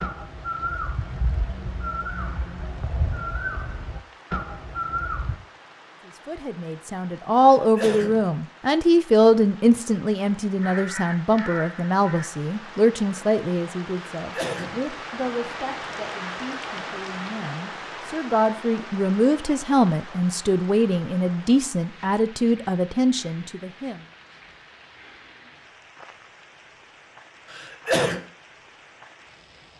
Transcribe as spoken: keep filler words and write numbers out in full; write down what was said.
His foot had made sounded all over the room, and he filled and instantly emptied another sound bumper of the Malvoisie, lurching slightly as he did so. With the respect that was due to holy men, Sir Godfrey removed his helmet and stood waiting in a decent attitude of attention to the hymn.